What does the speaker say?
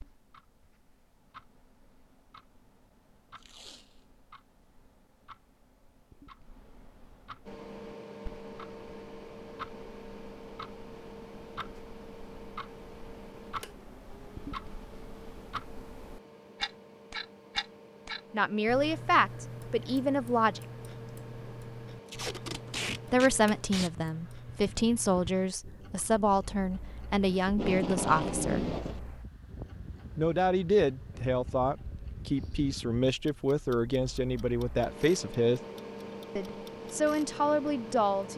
Not merely of fact, but even of logic. There were 17 of them, 15 soldiers, a subaltern, and a young beardless officer. No doubt he did, Hale thought. Keep peace or mischief with or against anybody with that face of his. So intolerably dull to